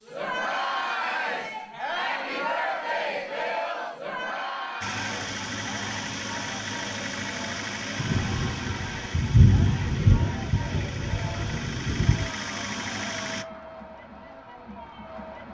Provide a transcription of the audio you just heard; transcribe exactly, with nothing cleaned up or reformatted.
Surprise! Happy birthday, Phil! Surprise!